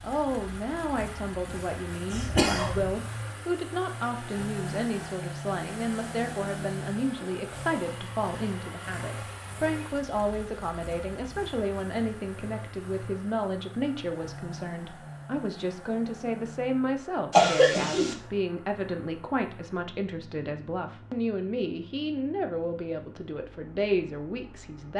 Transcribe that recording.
Oh, now I tumble to what you mean, said Will, who did not often use any sort of slang, and must therefore have been unusually excited to fall into the habit. Frank was always accommodating, especially when anything connected with his knowledge of nature was concerned. I was just going to say the same myself, Jerry added, being evidently quite as much interested as Bluff. You and me, he never will be able to do it for days or weeks, he's that